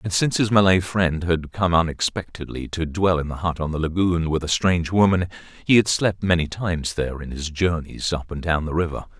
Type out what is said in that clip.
And since his Malay friend had come unexpectedly to dwell in the hut on the lagoon with a strange woman, he had slept many times there in his journeys up and down the river.